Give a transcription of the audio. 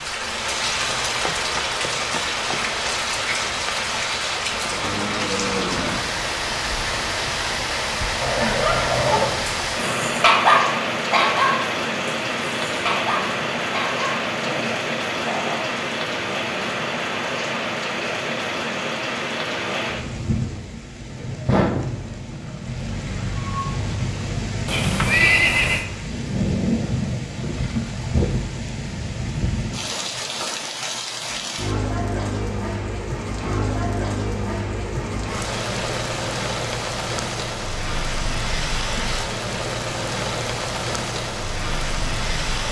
(no speech)